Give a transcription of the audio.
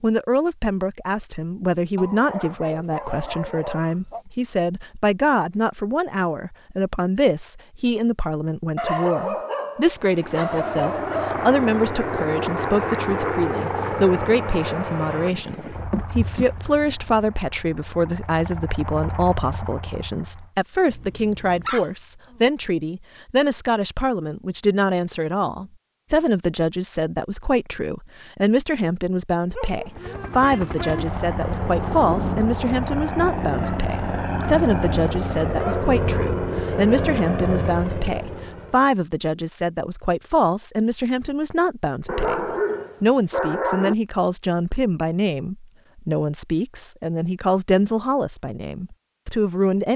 When the Earl of Pembroke asked him whether he would not give way on that question for a time, he said, "By God, not for 1 hour," and upon this he and the Parliament went to war. This great example set, other members took courage and spoke the truth freely, though with great patience and moderation. He flourished Father Petre before the eyes of the people on all possible occasions. At first the king tried force, then treaty, then a Scottish Parliament, which did not answer at all. 7 of the judges said that was quite true, and Mr. Hampden was bound to pay. 5 of the judges said that was quite false, and Mr. Hampden was not bound to pay. 7 of the judges said that was quite true, and Mr. Hampden was bound to pay. 5 of the judges said that was quite false, and Mr. Hampden was not bound to pay. No one speaks, and then he calls John Pym by name. No one speaks, and then he calls Denzil Hollis by name. To have ruined